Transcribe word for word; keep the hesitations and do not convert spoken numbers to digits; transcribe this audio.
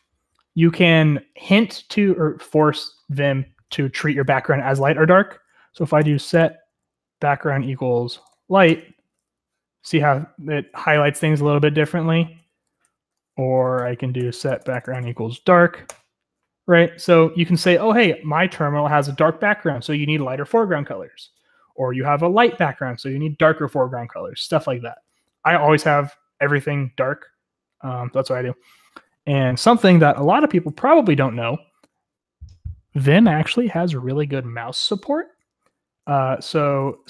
you can hint to or force Vim to treat your background as light or dark. So if I do set background equals light, see how it highlights things a little bit differently? Or I can do set background equals dark, right? So you can say, oh, hey, my terminal has a dark background, so you need lighter foreground colors. Or you have a light background, so you need darker foreground colors, stuff like that. I always have everything dark. Um, that's what I do. And something that a lot of people probably don't know, Vim actually has really good mouse support. Uh, so